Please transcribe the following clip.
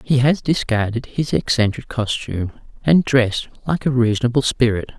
He has discarded his eccentric costume and dressed like a reasonable spirit.